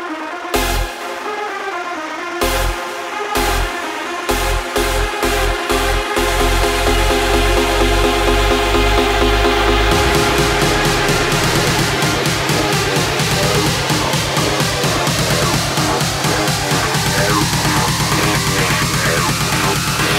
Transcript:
(no speech)